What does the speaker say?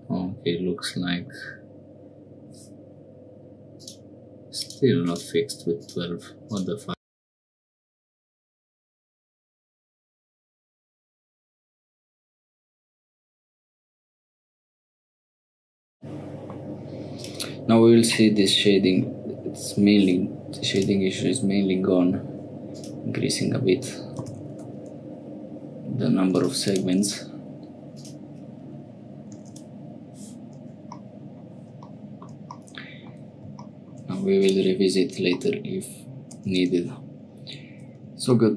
Okay, looks like still not fixed with 12. What the fuck? Now we will see this shading. It's mainly, the shading issue is mainly gone. Increasing a bit the number of segments. Now we will revisit later if needed. So good.